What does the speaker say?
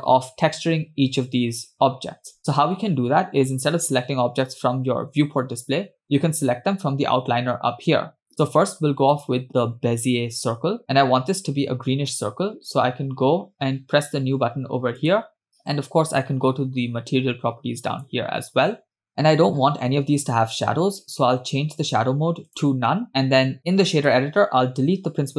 of texturing each of these objects. So how we can do that is, instead of selecting objects from your viewport display, you can select them from the outliner up here. So first we'll go off with the Bezier circle, and I want this to be a greenish circle. So I can go and press the new button over here. And of course I can go to the material properties down here as well. And I don't want any of these to have shadows, so I'll change the shadow mode to none. And then in the shader editor, I'll delete the principal